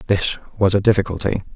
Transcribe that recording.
This was a difficulty.